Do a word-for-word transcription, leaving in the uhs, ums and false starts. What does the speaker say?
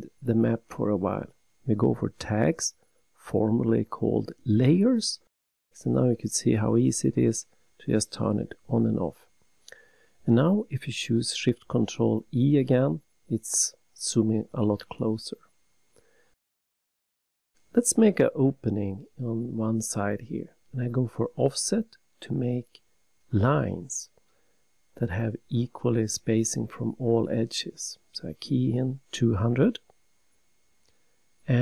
the map for a while. We go for tags, formerly called layers. So now you can see how easy it is to just turn it on and off. And now if you choose Shift Control E again, it's zooming a lot closer. Let's make an opening on one side here. And I go for offset to make lines that have equally spacing from all edges. So I key in two hundred.